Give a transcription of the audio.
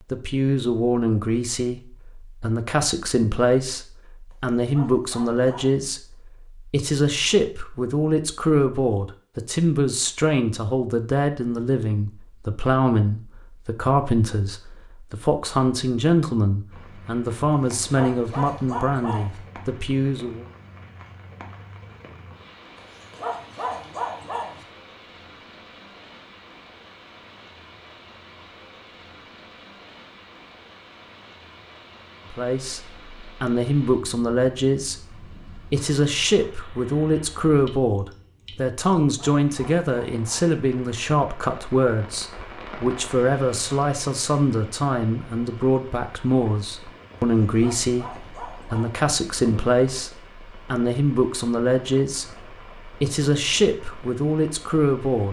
The pews are worn and greasy, and the cassocks in place, and the hymn books on the ledges. It is a ship with all its crew aboard. The timbers strain to hold the dead and the living, the ploughmen, the carpenters, the fox-hunting gentlemen, and the farmers smelling of mutton brandy. The pews are... place, and the hymn books on the ledges. It is a ship with all its crew aboard. Their tongues join together in syllabing the sharp-cut words, which forever slice asunder time and the broad-backed moors. Worn and greasy, and the cassocks in place, and the hymn books on the ledges. It is a ship with all its crew aboard.